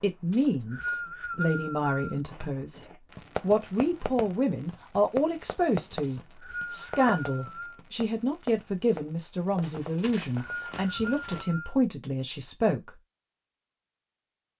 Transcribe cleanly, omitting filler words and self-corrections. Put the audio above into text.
"It means," Lady Myrie interposed, "what we poor women are all exposed to scandal." She had not yet forgiven Mr. Romsey's allusion, and she looked at him pointedly as she spoke.